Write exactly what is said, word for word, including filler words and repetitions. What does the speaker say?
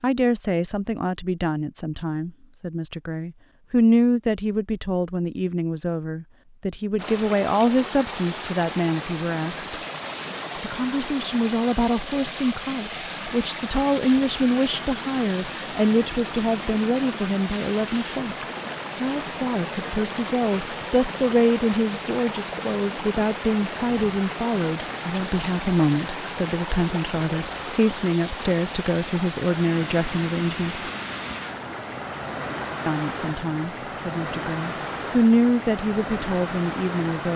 "I dare say something ought to be done at some time," said Mister Grey, who knew that he would be told when the evening was over that he would give away all his substance to that man if he were asked. "The conversation was all about a horse and cart, which the tall Englishman wished to hire, and which was to have been ready for him by eleven o'clock. How far could Percy go, thus arrayed in his gorgeous clothes, without being sighted and followed?" "It won't be half a moment," said the repentant father, hastening upstairs to go through his ordinary dressing arrangement. "Done at some time," said Mister Grey, who knew that he would be told when the evening was over.